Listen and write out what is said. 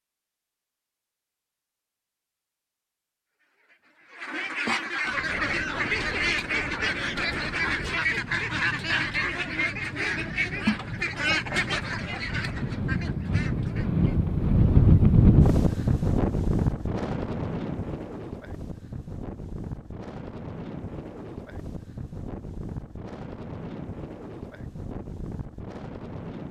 (no speech)